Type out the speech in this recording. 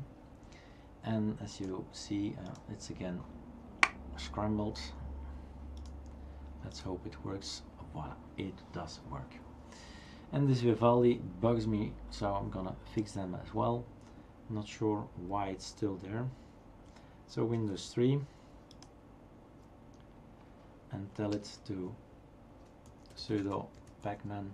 And as you see, it's again scrambled. Let's hope it works. Voila, it does work. And this Vivaldi bugs me, so I'm gonna fix them as well. Not sure why it's still there. So Windows 3, and tell it to sudo pacman